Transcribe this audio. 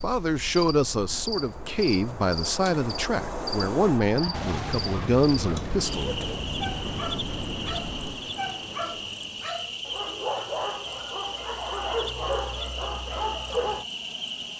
Father showed us a sort of cave by the side of the track where one man, with a couple of guns and a pistol,